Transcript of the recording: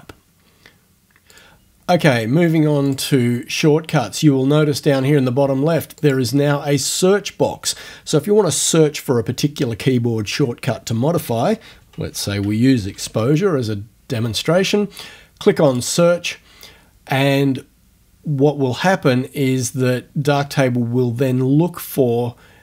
Okay, moving on to shortcuts. You will notice down here in the bottom left, there is now a search box. So if you want to search for a particular keyboard shortcut to modify, let's say we use exposure as a demonstration, click on search, and what will happen is that Darktable will then look for